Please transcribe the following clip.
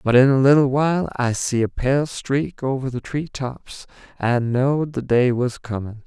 But in a little while I see a pale streak over the treetops, and knowed the day was comin'.